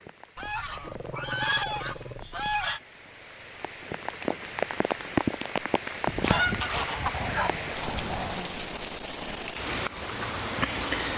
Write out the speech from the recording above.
(no speech)